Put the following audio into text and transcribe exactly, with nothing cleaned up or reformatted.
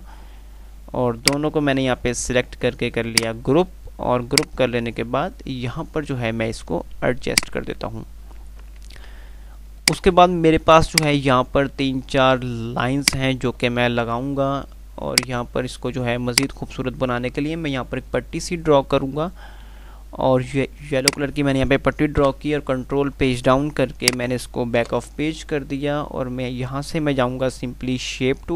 और दोनों को मैंने यहाँ पे सिलेक्ट करके कर लिया ग्रुप, और ग्रुप कर लेने के बाद यहाँ पर जो है मैं इसको एडजस्ट कर देता हूँ। उसके बाद मेरे पास जो है यहाँ पर तीन चार लाइंस हैं जो कि मैं लगाऊंगा, और यहाँ पर इसको जो है मज़ीद खूबसूरत बनाने के लिए मैं यहाँ पर एक पट्टी सी ड्रॉ करूँगा, और ये येलो कलर की मैंने यहाँ पे पट्टी ड्रॉ की और कंट्रोल पेज डाउन करके मैंने इसको बैक ऑफ पेज कर दिया। और मैं यहाँ से मैं जाऊँगा सिंपली शेप टूल